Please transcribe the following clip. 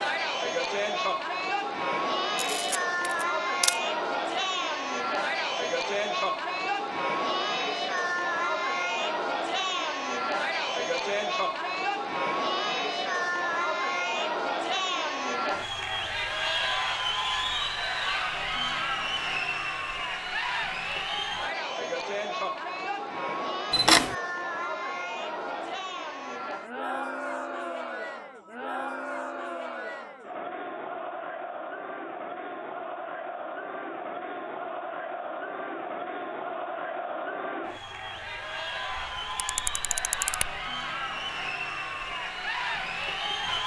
(no speech)